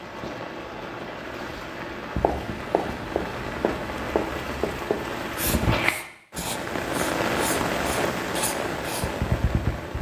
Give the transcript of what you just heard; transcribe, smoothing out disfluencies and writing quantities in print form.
(no speech)